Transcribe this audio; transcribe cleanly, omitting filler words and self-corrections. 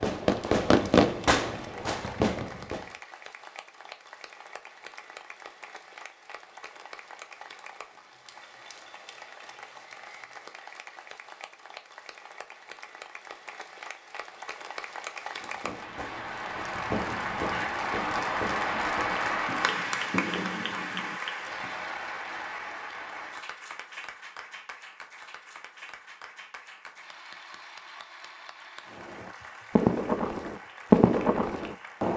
(no speech)